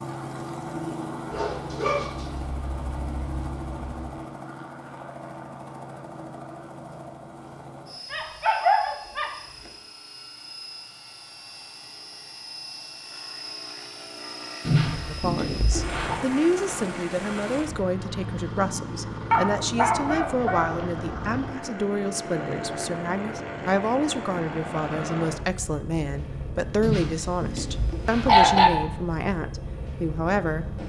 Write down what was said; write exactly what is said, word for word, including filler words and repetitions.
Apologies. The news is simply that her mother is going to take her to Brussels, and that she is to live for a while amid the ambassadorial splendors with Sir Magnus. I have always regarded your father as a most excellent man, but thoroughly dishonest. Some provision made for my aunt, who, however,